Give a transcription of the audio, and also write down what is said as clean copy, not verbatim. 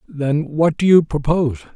Then what do you propose?